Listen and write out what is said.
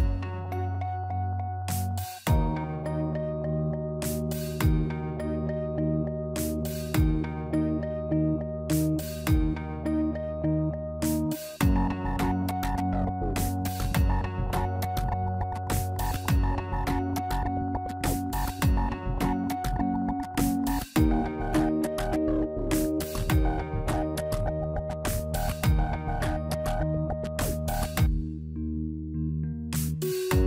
(no speech)